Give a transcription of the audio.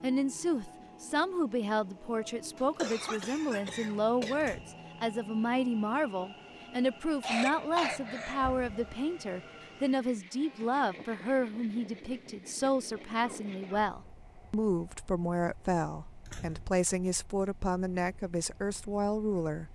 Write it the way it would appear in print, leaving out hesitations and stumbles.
And in sooth, some who beheld the portrait spoke of its resemblance in low words, as of a mighty marvel, and a proof not less of the power of the painter than of his deep love for her whom he depicted so surpassingly well. Moved from where it fell, and placing his foot upon the neck of his erstwhile ruler,